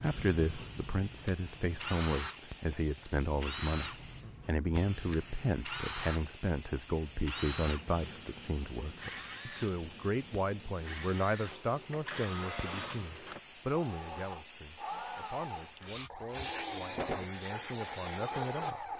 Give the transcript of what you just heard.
After this, the prince set his face homeward, as he had spent all his money, and he began to repent of having spent his gold pieces on advice that seemed worthless. To a great wide plain, where neither stock nor stone was to be seen, but only a gallows tree, upon which one poor white came dancing upon nothing at all.